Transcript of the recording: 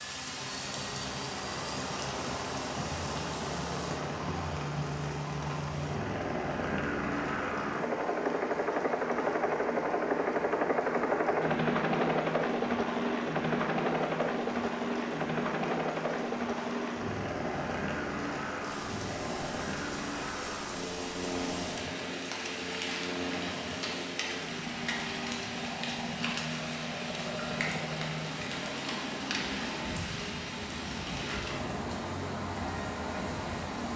(no speech)